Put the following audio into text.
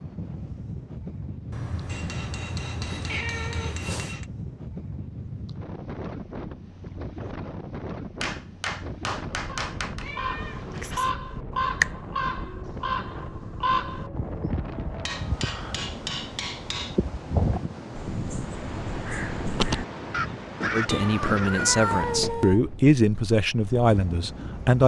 To any permanent severance. Crew is in possession of the islanders, and